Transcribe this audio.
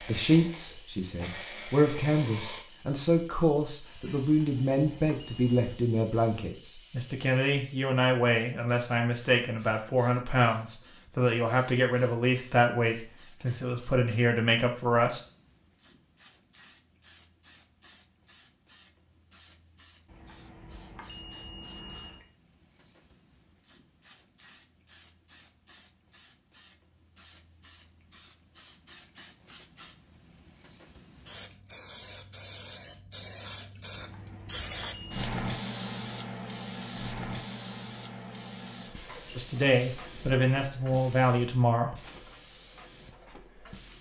The sheets, she said, were of canvas, and so coarse that the wounded men begged to be left in their blankets. Mr. Kennedy, you and I weigh, unless I am mistaken, about 400 pounds, so that you'll have to get rid of at least that weight, since it was put in here to make up for us. Today, but of inestimable value tomorrow.